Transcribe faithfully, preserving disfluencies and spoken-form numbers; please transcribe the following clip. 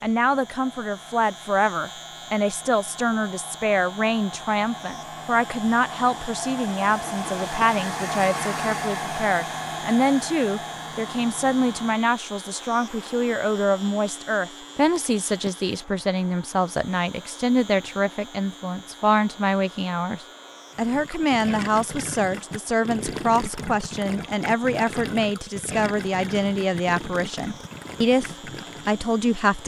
And now the Comforter fled forever, and a still sterner despair reigned triumphant, for I could not help perceiving the absence of the paddings which I had so carefully prepared. And then, too, there came suddenly to my nostrils the strong peculiar odor of moist earth. Fantasies such as these, presenting themselves at night, extended their terrific influence far into my waking hours. At her command, the house was searched, the servants cross-questioned, and every effort made to discover the identity of the apparition. Edith, I told you half